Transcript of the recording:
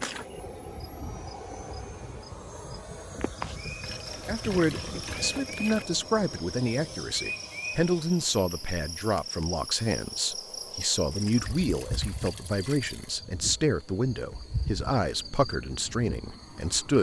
Afterward, Smith could not describe it with any accuracy. Pendleton saw the pad drop from Locke's hands. He saw the mute wheel as he felt the vibrations and stare at the window, his eyes puckered and straining, and stood